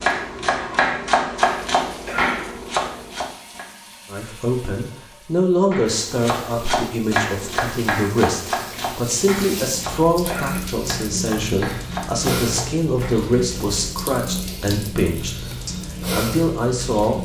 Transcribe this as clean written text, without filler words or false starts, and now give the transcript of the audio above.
Open, no longer stir up the image of cutting the wrist, but simply a strong tactile sensation as if the skin of the wrist was scratched and pinched, until I saw